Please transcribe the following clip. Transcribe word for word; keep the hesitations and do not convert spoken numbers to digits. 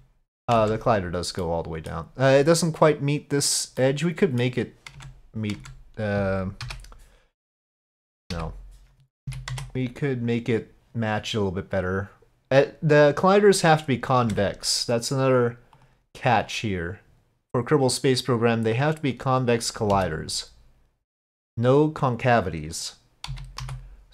Uh, the collider does go all the way down. Uh, it doesn't quite meet this edge. We could make it meet... Uh, no. We could make it match a little bit better. Uh, the colliders have to be convex. That's another catch here. For Kerbal Space Program, they have to be convex colliders. No concavities.